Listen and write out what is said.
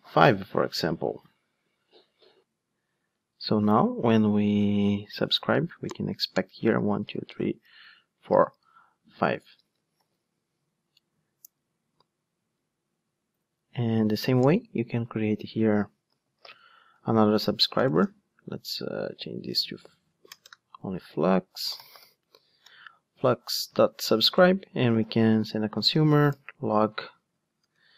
5, for example. So now when we subscribe, we can expect here 1, 2, 3, 4, 5. And the same way, you can create here another subscriber. Let's change this to only flux.subscribe, and we can send a consumer log